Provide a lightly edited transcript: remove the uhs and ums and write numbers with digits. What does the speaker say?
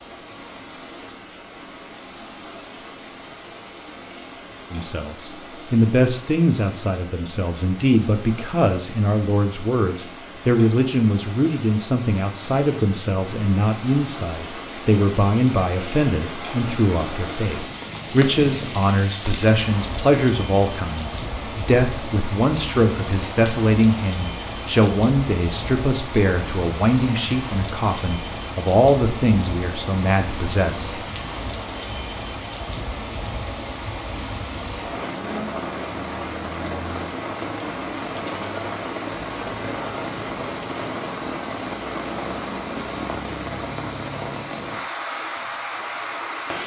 themselves, in the best things outside of themselves indeed, but because, in our Lord's words, their religion was rooted in something outside of themselves and not inside, they were by and by offended and threw off their faith. Riches, honors, possessions, pleasures of all kinds, death, with one stroke of his desolating hand, shall one day strip us bare to a winding sheet and a coffin of all the things we are so mad to possess.